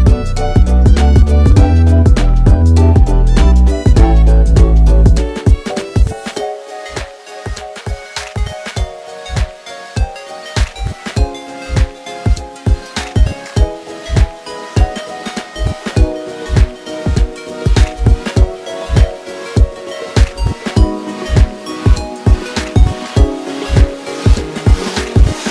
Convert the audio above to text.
(no speech)